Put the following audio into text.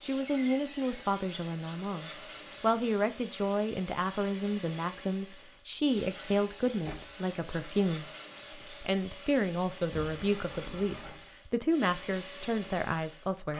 She was in unison with Father Gillenormand. While he erected joy into aphorisms and maxims, she exhaled goodness like a perfume. And fearing also the rebuke of the police, the two maskers turned their eyes elsewhere.